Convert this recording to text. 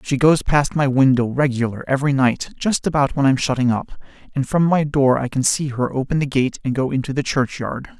She goes past my window regular every night, just about when I'm shutting up, and from my door I can see her open the gate and go into the churchyard.